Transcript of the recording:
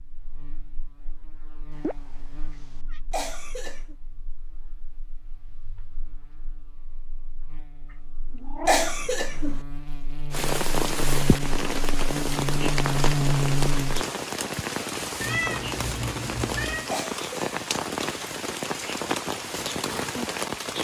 (no speech)